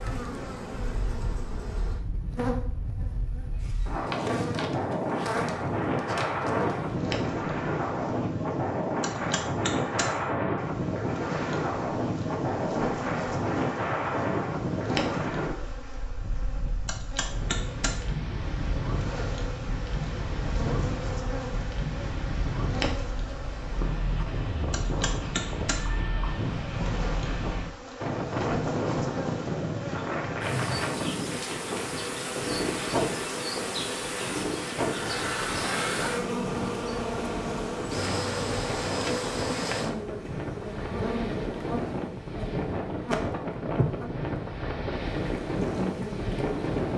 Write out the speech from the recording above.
(no speech)